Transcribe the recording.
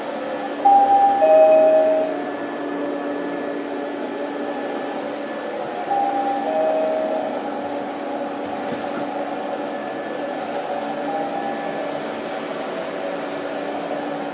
(no speech)